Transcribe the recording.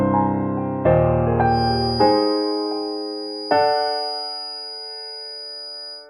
(no speech)